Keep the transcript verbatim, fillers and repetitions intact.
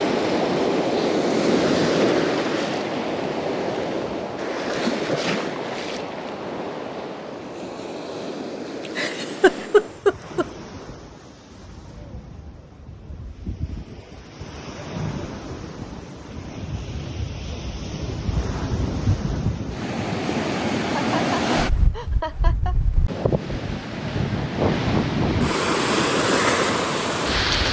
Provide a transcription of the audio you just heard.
(no speech)